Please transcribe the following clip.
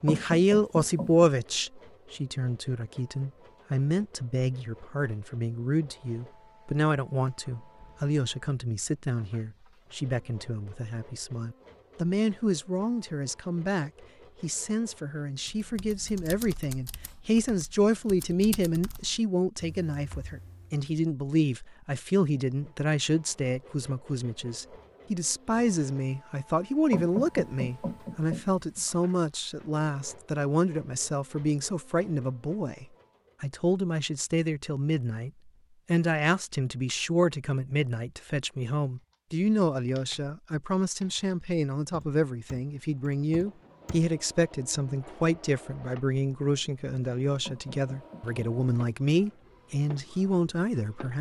Mikhail Osipovich, she turned to Rakitin. I meant to beg your pardon for being rude to you, but now I don't want to. Alyosha, come to me, sit down here. She beckoned to him with a happy smile. The man who has wronged her has come back. He sends for her, and she forgives him everything, and hastens joyfully to meet him, and she won't take a knife with her. And he didn't believe, I feel he didn't, that I should stay at Kuzma Kuzmich's. He despises me. I thought he won't even look at me. And I felt it so much at last that I wondered at myself for being so frightened of a boy. I told him I should stay there till midnight, and I asked him to be sure to come at midnight to fetch me home. Do you know, Alyosha, I promised him champagne on the top of everything if he'd bring you. He had expected something quite different by bringing Grushenka and Alyosha together. Never get a woman like me, and he won't either, perhaps.